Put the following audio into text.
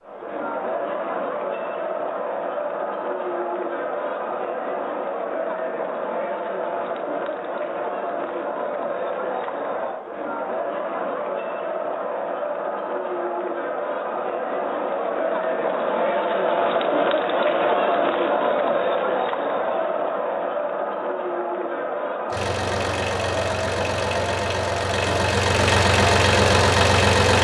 (no speech)